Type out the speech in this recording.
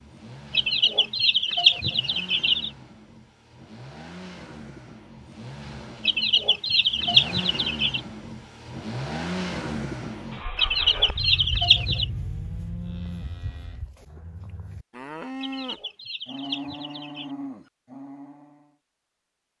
(no speech)